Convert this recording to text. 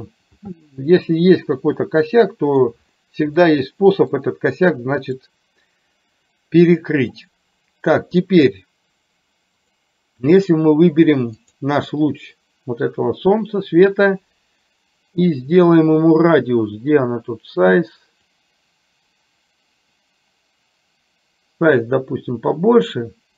если есть какой-то косяк, то всегда есть способ этот косяк, значит, перекрыть. Так, теперь, если мы выберем наш луч вот этого солнца, света, и сделаем ему радиус, где она тут, size, допустим, побольше,